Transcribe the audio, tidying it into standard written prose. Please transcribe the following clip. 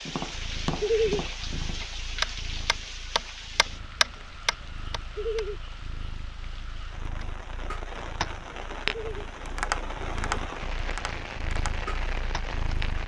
(no speech)